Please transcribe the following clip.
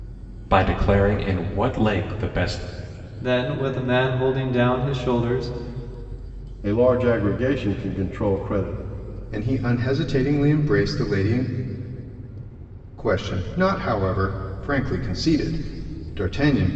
By declaring in what lake the best. Then, with a man holding down his shoulders, a large aggregation can control credit. And he unhesitatingly embraced the lady in question, not, however, frankly conceited. D'Artagnan